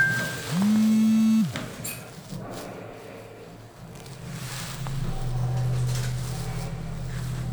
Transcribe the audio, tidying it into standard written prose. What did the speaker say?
(no speech)